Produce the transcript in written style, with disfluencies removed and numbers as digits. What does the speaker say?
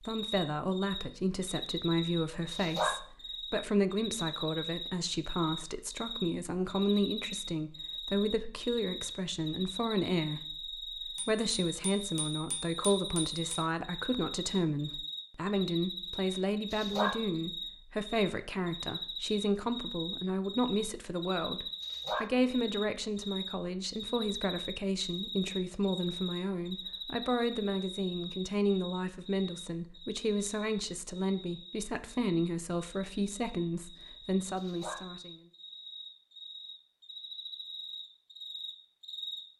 Some feather or lappet intercepted my view of her face, but from the glimpse I caught of it as she passed, it struck me as uncommonly interesting, though with a peculiar expression and foreign air. Whether she was handsome or not, though called upon to decide, I could not determine. Abingdon plays Lady Babbladoon, her favourite character. She is incomparable, and I would not miss it for the world. I gave him a direction to my college, and for his gratification, in truth more than for my own, I borrowed the magazine containing the life of Mendelssohn, which he was so anxious to lend me. She sat fanning herself for a few seconds, then suddenly starting